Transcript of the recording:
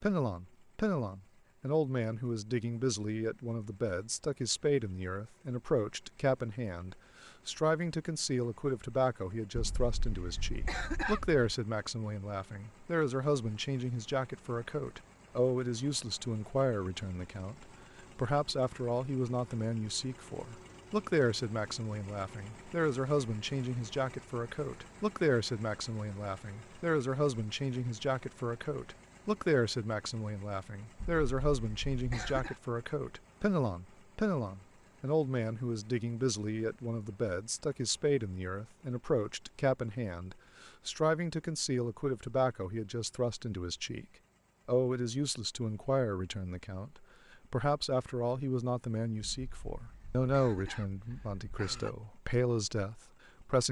Penelon, Penelon! An old man who was digging busily at one of the beds stuck his spade in the earth and approached, cap in hand, striving to conceal a quid of tobacco he had just thrust into his cheek. "Look there," said Maximilian, laughing. "There is her husband changing his jacket for a coat." "Oh, it is useless to inquire," returned the Count. "Perhaps, after all, he was not the man you seek for." "Look there," said Maximilian, laughing. "There is her husband changing his jacket for a coat." "Look there," said Maximilian, laughing. "There is her husband changing his jacket for a coat." "Look there," said Maximilian, laughing. "There is her husband changing his jacket for a coat." Penelon, Penelon! An old man who was digging busily at one of the beds stuck his spade in the earth and approached, cap in hand, striving to conceal a quid of tobacco he had just thrust into his cheek. "Oh, it is useless to inquire," returned the Count. "Perhaps, after all, he was not the man you seek for." "No, no," returned Monte Cristo, pale as death,